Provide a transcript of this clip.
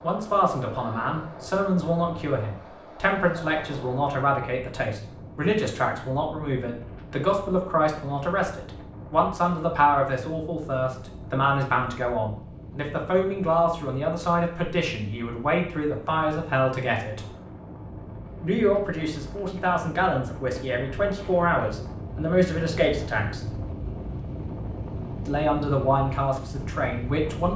Once fastened upon a man, sermons will not cure him. Temperance lectures will not eradicate the taste. Religious tracts will not remove it. The gospel of Christ will not arrest it. Once under the power of this awful thirst, the man is bound to go on. And if the foaming glass were on the other side of perdition, he would wade through the fires of hell to get it. New York produces 40,000 gallons of whiskey every 24 hours, and the most of it escapes the tanks. Lay under the wine casks of train, which, once